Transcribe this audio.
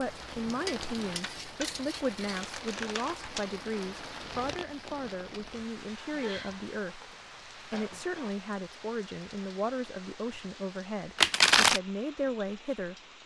But, in my opinion, this liquid mass would be lost by degrees farther and farther within the interior of the Earth, and it certainly had its origin in the waters of the ocean overhead, which had made their way hither